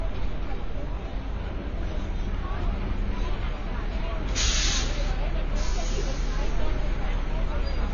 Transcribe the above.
(no speech)